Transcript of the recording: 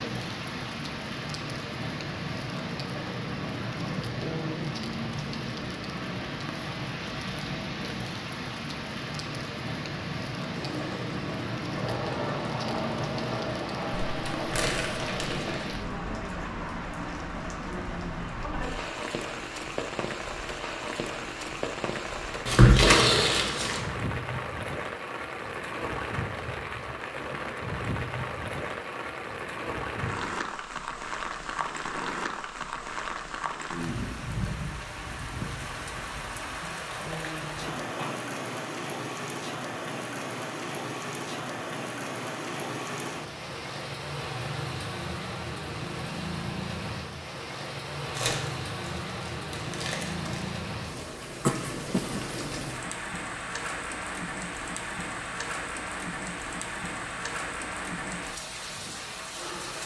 (no speech)